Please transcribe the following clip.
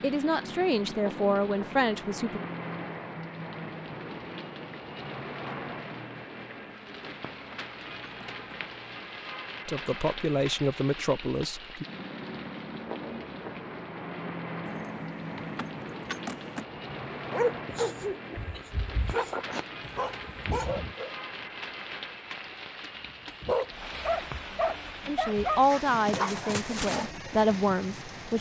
It is not strange, therefore, when French was of the population of the metropolis. Essentially all died of the same complaint, that of worms.